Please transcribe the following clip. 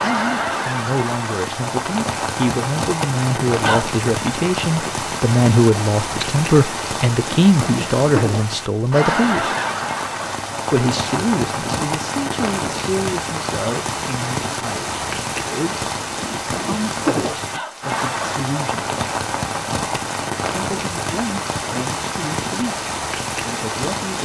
No longer a simpleton, he resembled the man who had lost his reputation, the man who had lost his temper, and the king whose daughter had been stolen by the fools. But his seriousness is essentially the seriousness of King Cyrus. It's the concept of the delusion.